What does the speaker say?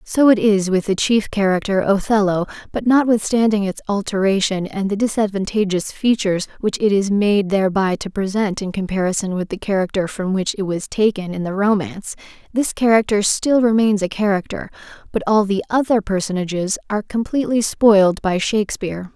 So it is with the chief character Othello, but notwithstanding its alteration and the disadvantageous features which it is made thereby to present in comparison with the character from which it was taken in the romance, this character still remains a character, but all the other personages are completely spoiled by Shakespeare.